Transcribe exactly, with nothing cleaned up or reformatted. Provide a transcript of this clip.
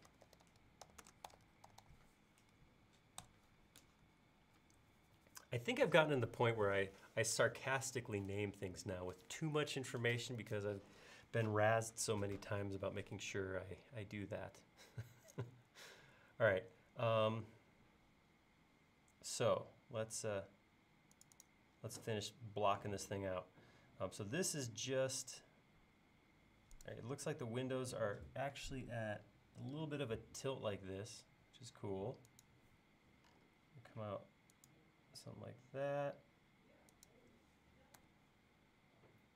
I think I've gotten to the point where I, I sarcastically name things now with too much information because I've been razzed so many times about making sure I, I do that. All right, um, so let's, uh, let's finish blocking this thing out. Um, so this is just, it looks like the windows are actually at a little bit of a tilt like this, which is cool. Come out something like that.